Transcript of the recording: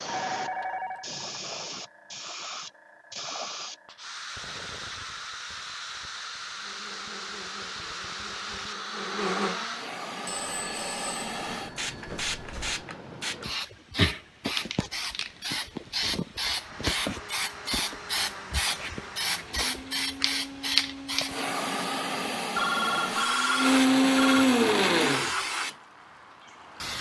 (no speech)